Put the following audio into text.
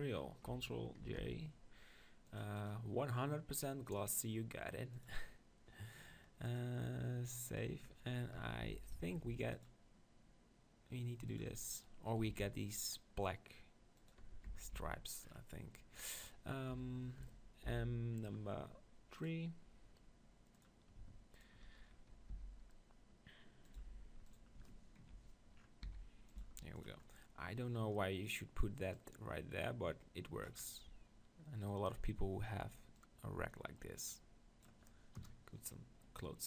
real. Control J. 100% glossy, you got it. Save, and I think we need to do this, or we get these black stripes, I think. Number 3. Here we go. I don't know why you should put that right there, but it works. I know a lot of people who have a rack like this. Put some clothes